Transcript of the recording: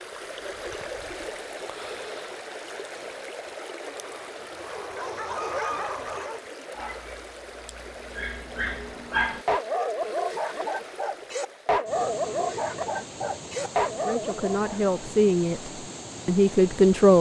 Rachel could not help seeing it, and he could control